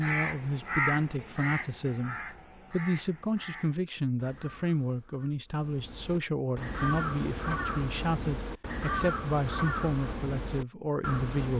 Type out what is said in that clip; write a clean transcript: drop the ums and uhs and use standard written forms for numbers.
of his pedantic fanaticism, but the subconscious conviction that the framework of an established social order cannot be effectually shattered except by some form of collective or individual